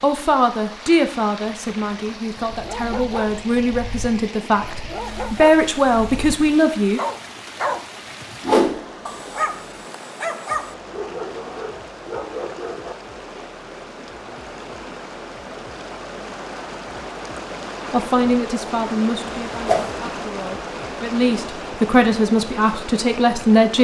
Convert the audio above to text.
"Oh, Father, dear Father," said Maggie, who thought that terrible word really represented the fact. "Bear it well, because we love you." While finding that his father must be a bankrupt after all, at least the creditors must be asked to take less than their